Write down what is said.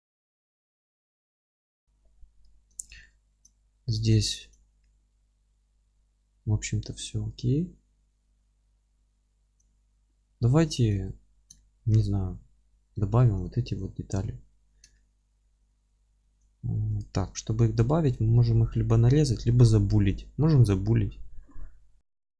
Здесь, в общем-то, все окей. Давайте, не знаю, добавим вот эти вот детали. Так, чтобы их добавить, мы можем их либо нарезать, либо забулить. Можем забулить.